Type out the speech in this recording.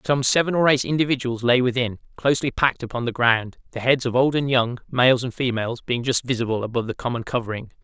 Some 7 or 8 individuals lay within, closely packed upon the ground, the heads of old and young, males and females, being just visible above the common covering.